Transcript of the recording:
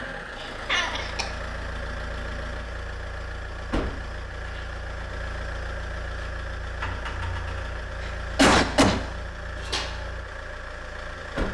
(no speech)